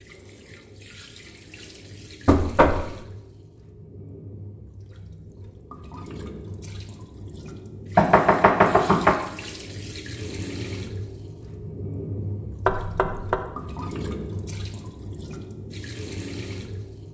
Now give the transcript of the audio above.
(no speech)